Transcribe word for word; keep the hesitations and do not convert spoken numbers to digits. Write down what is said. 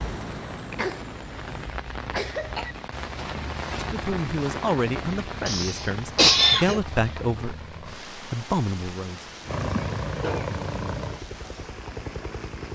with whom he was already on the friendliest terms, galloped back over abominable roads.